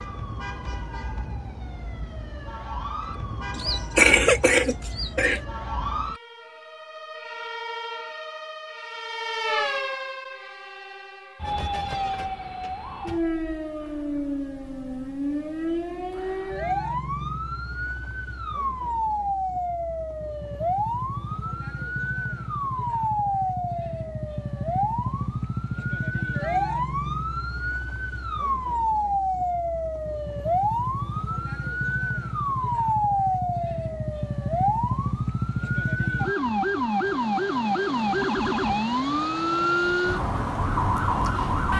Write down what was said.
(no speech)